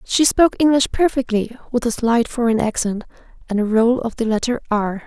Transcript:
She spoke English perfectly, with a slight foreign accent and a roll of the letter R.